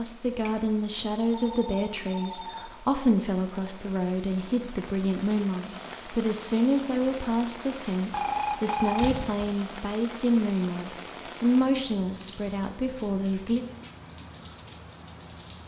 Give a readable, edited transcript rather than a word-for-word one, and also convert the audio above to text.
Past the garden, the shadows of the bare trees often fell across the road and hid the brilliant moonlight, but as soon as they were past the fence, the snowy plain bathed in moonlight, and motionless spread out before them